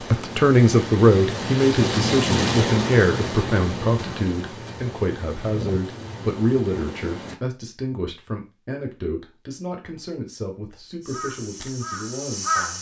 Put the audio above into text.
At the turnings of the road he made his decisions with an air of profound promptitude, and quite haphazard. But real literature, as distinguished from anecdote, does not concern itself with superficial appearances alone.